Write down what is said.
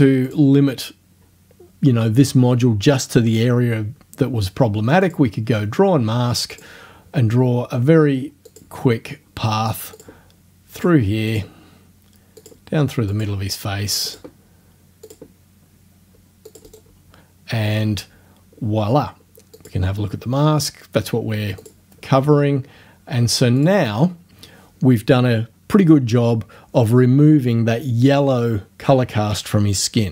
to limit, you know, this module just to the area that was problematic, we could go draw and mask and draw a very quick path through here, down through the middle of his face, and voila, we can have a look at the mask. That's what we're covering. And so now we've done a pretty good job of removing that yellow color cast from his skin.